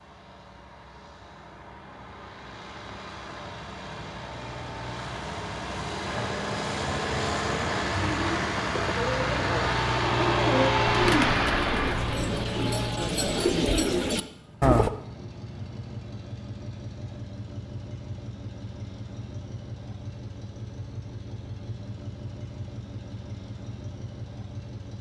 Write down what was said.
(no speech)